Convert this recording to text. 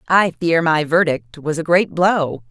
I fear my verdict was a great blow.